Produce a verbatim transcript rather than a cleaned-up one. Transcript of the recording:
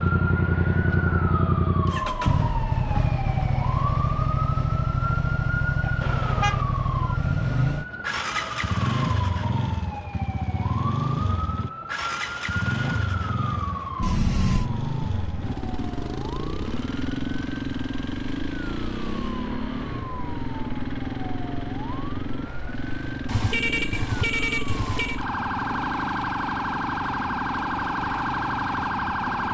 (no speech)